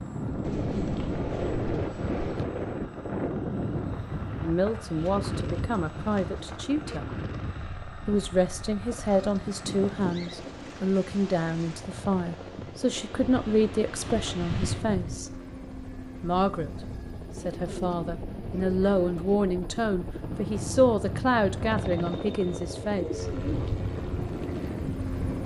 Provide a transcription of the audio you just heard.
Milton was to become a private tutor. He was resting his head on his 2 hands and looking down into the fire, so she could not read the expression on his face. "Margaret," said her father, in a low and warning tone, for he saw the cloud gathering on Higgins's face.